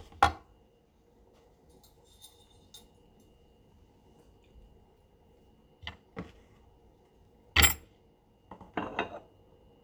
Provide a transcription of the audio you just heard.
(no speech)